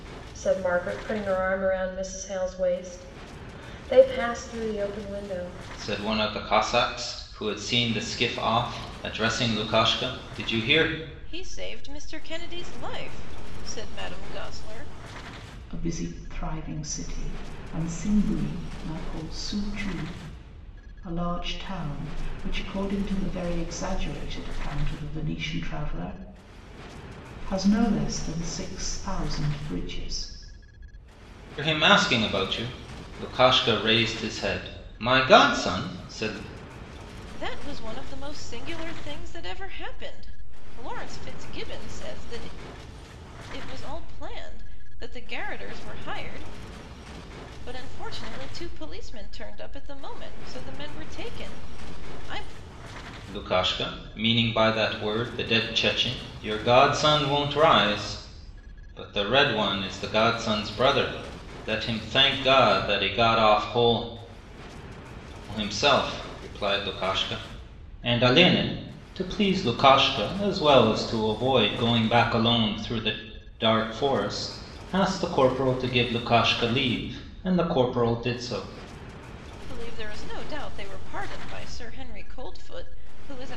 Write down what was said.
said Margaret, putting her arm around Mrs. Hale's waist. They passed through the open window, said one of the Cossacks, who had seen the skiff off, addressing Lukashka. Did you hear? He saved Mr. Kennedy's life, said Madame Goesler. A busy, thriving city, and Singbui, now called Suzhou, a large town which, according to the very exaggerated account of a Venetian traveller, has no less than 6,000 bridges. Hear him asking about you. Lukashka raised his head. My godson, said... That was one of the most singular things that ever happened. Lawrence Fitzgibbon says that it was all planned, that the garroters were hired, but unfortunately 2 policemen turned up at the moment, so the men were taken. Lukashka, meaning by that word the dead Chechen, your godson won't rise, but the red one is the godson's brother. Let him thank God that he got off whole. Himself, replied Lukashka, and Olenin, to please Lukashka, as well as to avoid going back alone through the dark forest, asked the corporal to give Lukashka leave, and the corporal did so. I believe there is no doubt they were pardoned by Sir Henry Coldfoot, who was